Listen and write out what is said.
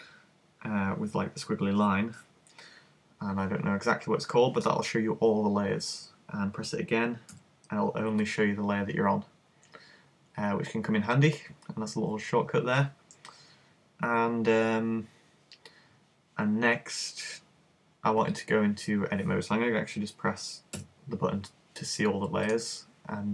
with like the squiggly line, and I don't know exactly what it's called, but that'll show you all the layers. And press it again, and it'll only show you the layer that you're on, which can come in handy, and that's a little shortcut there. And next I wanted to go into edit mode, so I'm going to actually just press the button to see all the layers, and